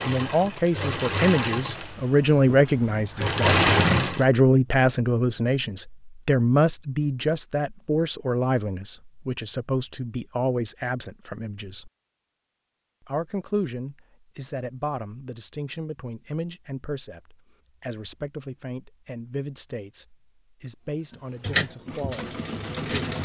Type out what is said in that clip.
and in all cases where images, originally recognized as such, gradually pass into hallucinations, there must be just that force or liveliness, which is supposed to be always absent from images. Our conclusion is that at bottom the distinction between image and percept, as respectively faint and vivid states, is based on a difference of quality.